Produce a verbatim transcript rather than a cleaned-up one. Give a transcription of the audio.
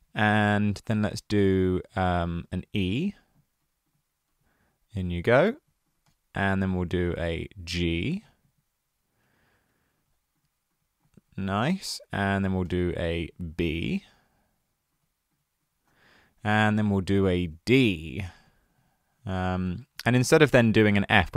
And then let's do um, an E. In you go. And then we'll do a G. Nice. And then we'll do a B. And then we'll do a D. Um, and instead of then doing an F,